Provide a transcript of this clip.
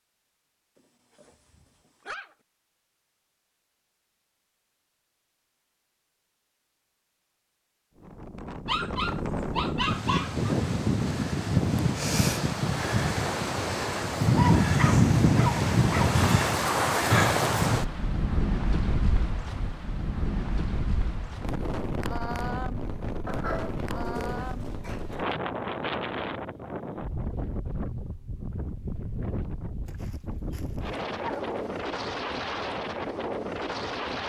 (no speech)